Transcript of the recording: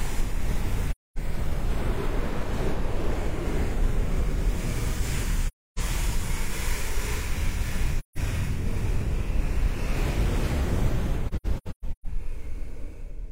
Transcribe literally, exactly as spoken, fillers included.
(no speech)